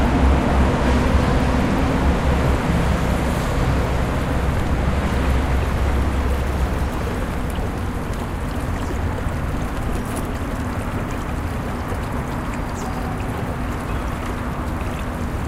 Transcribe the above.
(no speech)